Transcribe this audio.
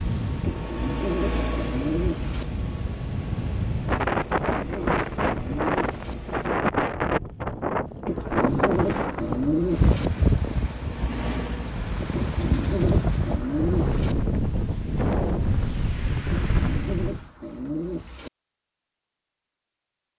(no speech)